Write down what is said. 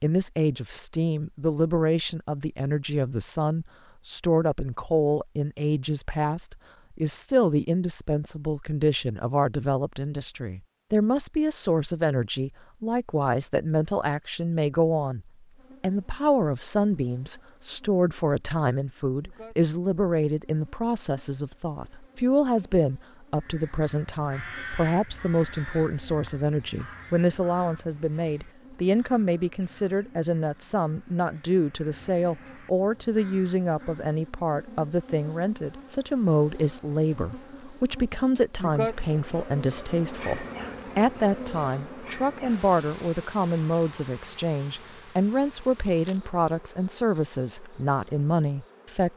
In this age of steam, the liberation of the energy of the sun, stored up in coal in ages past, is still the indispensable condition of our developed industry. There must be a source of energy, likewise, that mental action may go on, and the power of sunbeams, stored for a time in food, is liberated in the processes of thought. Fuel has been, up to the present time, perhaps the most important source of energy. When this allowance has been made, the income may be considered as a net sum not due to the sale or to the using up of any part of the thing rented. Such a mode is labor, which becomes at times painful and distasteful. At that time, truck and barter were the common modes of exchange, and rents were paid in products and services, not in money.